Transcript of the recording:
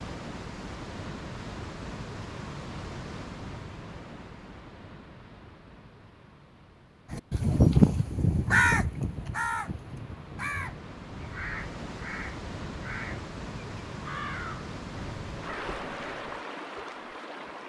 (no speech)